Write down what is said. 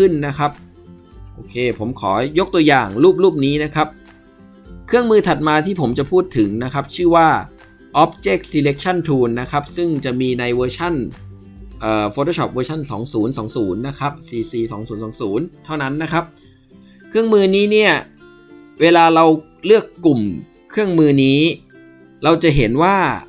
ขึ้นนะครับโอเคผมขอยกตัวอย่างรูปนี้นะครับเครื่องมือถัดมาที่ผมจะพูดถึงนะครับชื่อว่า Object Selection Tool นะครับซึ่งจะมีในเวอร์ชันPhotoshop เวอร์ชัน 2020 นะครับ CC 2020 เท่านั้นนะครับเครื่องมือนี้เนี่ยเวลาเราเลือกกลุ่มเครื่องมือนี้เราจะเห็นว่า